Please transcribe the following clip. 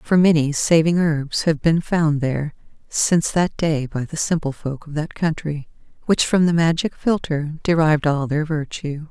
for many saving herbs have been found there since that day by the simple folk of that country, which from the magic philtre derived all their virtue.